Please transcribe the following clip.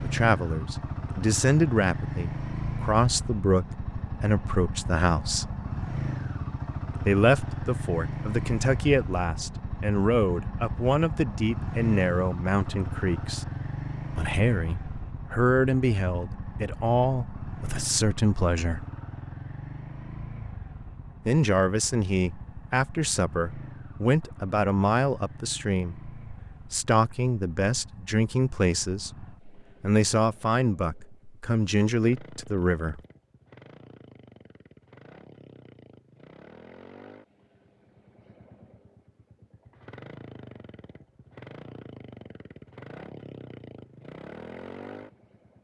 The travelers descended rapidly, crossed the brook, and approached the house. They left the fort of the Kentucky at last and rode up one of the deep and narrow mountain creeks. But Harry heard and beheld it all with a certain pleasure. Then Jarvis and he, after supper, went about a mile up the stream, stalking the best drinking places, and they saw a fine buck come gingerly to the river.